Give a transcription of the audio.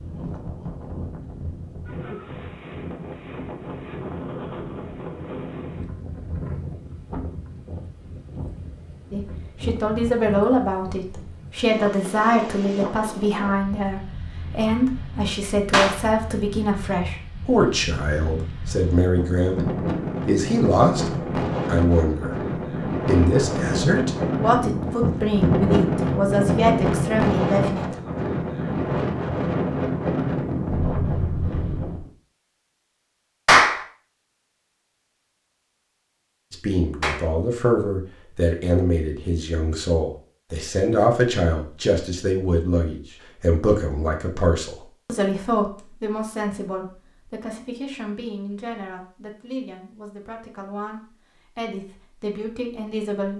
She told Isabel all about it. She had a desire to leave the past behind her, and, as she said to herself, to begin afresh. Poor child, said Mary Graham. Is he lost? I wonder. In this desert? What it would bring with it was as yet extremely indefinite. Beamed with all the fervor that animated his young soul. They send off a child just as they would luggage, and book him like a parcel. Rosalie thought the most sensible, the classification being in general that Lillian was the practical one, Edith the beauty, and Isabel